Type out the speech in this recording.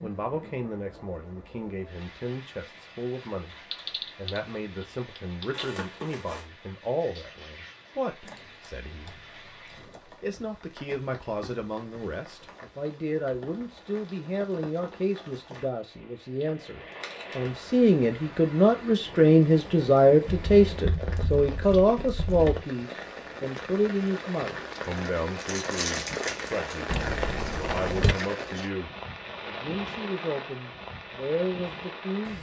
When Baba came the next morning, the King gave him 10 chests full of money, and that made the simpleton richer than anybody in all that land. "What," said he, "is not the key of my closet among the rest?" "If I did, I wouldn't still be handling your case, Mr. Darcy," was the answer. On seeing it, he could not restrain his desire to taste it, so he cut off a small piece and put it in his mouth. "Come down quickly," cried he, "or I will come up to you." When she was opened, there was the Queen's